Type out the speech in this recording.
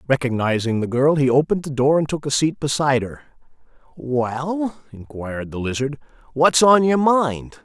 Recognizing the girl, he opened the door and took a seat beside her. "Well," inquired the lizard, "what's on your mind?"